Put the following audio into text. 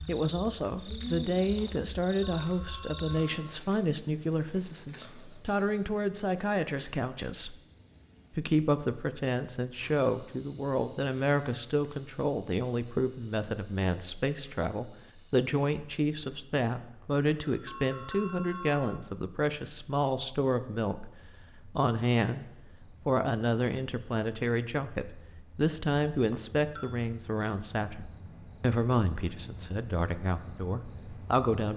It was also the day that started a host of the nation's finest nuclear physicists tottering toward psychiatrists' couches to keep up the pretense and show to the world that America still controlled the only proven method of manned space travel. The Joint Chiefs of Staff voted to expend 200 gallons of the precious small store of milk on hand for another interplanetary junket, this time to inspect the rings around Saturn. "Never mind," Peterson said, darting out the door. "I'll go down